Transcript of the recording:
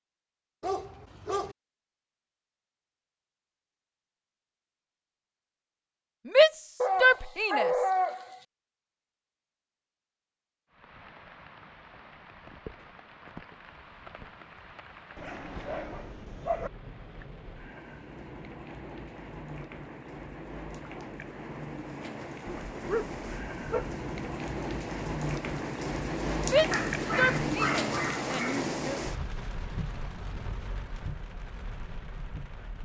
Mr. Penis!